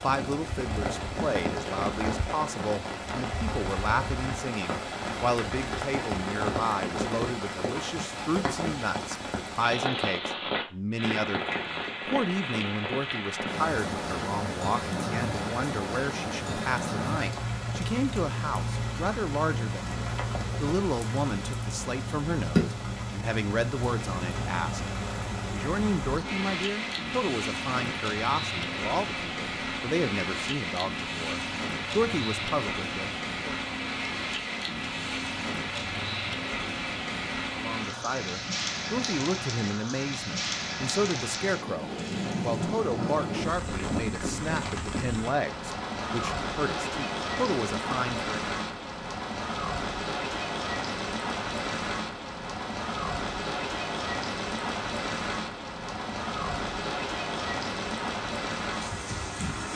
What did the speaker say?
5 little fiddlers played as loudly as possible, and the people were laughing and singing, while a big table nearby was loaded with delicious fruits and nuts, pies and cakes, and many other things. Toward evening, when Dorothy was tired with her long walk and began to wonder where she should pass the night, she came to a house rather larger than her. The little old woman took the slate from her nose, and having read the words on it, asked, "Is your name Dorothy, my dear?" Hilda was a fine curiosity for all the people, for they had never seen a dog before. Dorothy was puzzled at this. Along beside her, Dorothy looked at him in amazement, and so did the Scarecrow, while Toto barked sharply and made a snap at the 10 legs, which hurt his teeth. Toto was a fine bird.